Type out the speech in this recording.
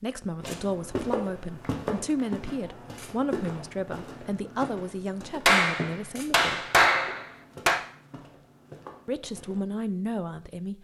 Next moment the door was flung open, and 2 men appeared, one of whom was Drebber, and the other was a young chap whom I had never seen before. "Richest woman I know, Aunt Emmy.